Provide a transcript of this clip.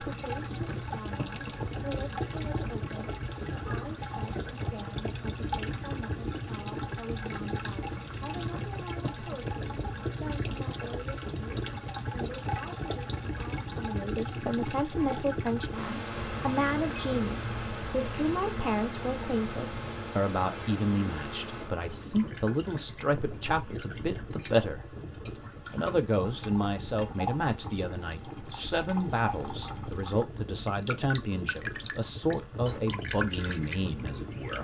To take this camera, select Pivot Open, Alt press again, and to take some message file, horizontal. I will not allow the choices, from a sentimental Frenchman, a man of genius, with whom our parents were acquainted. Are about evenly matched, but I think the little striped chap is a bit the better. Another ghost and myself made a match the other night. 7 battles, the result to decide the championship. A sort of a bugging game, as it were.